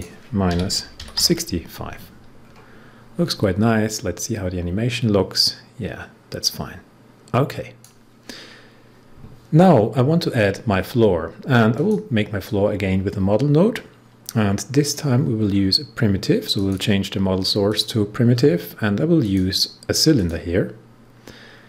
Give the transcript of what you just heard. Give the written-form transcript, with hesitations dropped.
minus 65. Looks quite nice. Let's see how the animation looks. Yeah, that's fine. Okay. Now I want to add my floor, and I will make my floor again with a model node. And this time we will use a primitive, so we'll change the model source to primitive, and I will use a cylinder here.